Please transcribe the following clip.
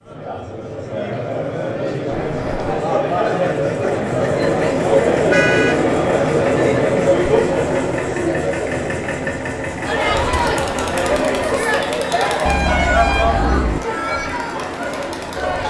(no speech)